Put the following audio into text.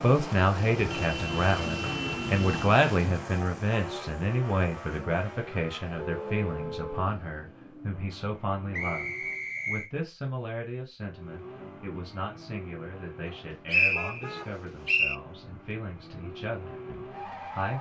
Both now hated Captain Rattlin, and would gladly have been revenged in any way for the gratification of their feelings upon her whom he so fondly loved. With this similarity of sentiment, it was not singular that they should ere long discover themselves in feelings to each other.